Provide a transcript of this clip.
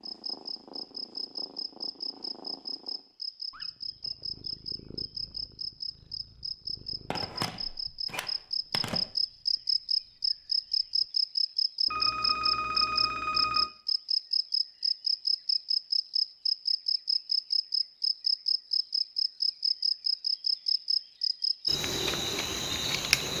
(no speech)